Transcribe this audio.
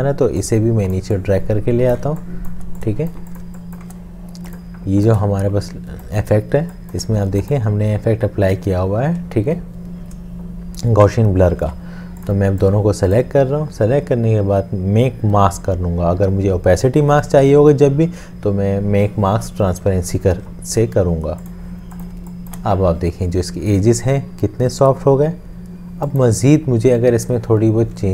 है, तो इसे भी मैं नीचे ड्रैग करके ले आता हूँ। ठीक है, ये जो हमारे पास इफेक्ट है इसमें आप देखिए हमने इफेक्ट अप्लाई किया हुआ है। ठीक है, गॉसियन ब्लर का। तो मैं दोनों को सेलेक्ट कर रहा हूँ। सेलेक्ट करने के बाद मेक मास्क कर लूँगा। अगर मुझे ओपेसिटी मास्क चाहिए होगा जब भी, तो मैं मेक मास्क ट्रांसपेरेंसी से करूँगा। अब आप देखें जो इसके एजेस हैं कितने सॉफ्ट हो गए। अब मज़ीद मुझे अगर इसमें थोड़ी बहुत चेंज